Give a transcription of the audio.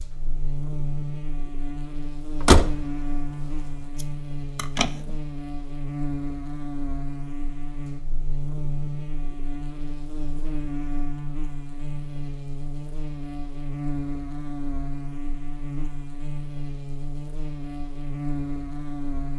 (no speech)